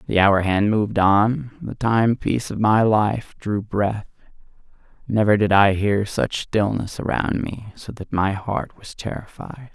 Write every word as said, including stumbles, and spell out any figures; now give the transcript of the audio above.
The hour hand moved on, the timepiece of my life drew breath. Never did I hear such stillness around me, so that my heart was terrified.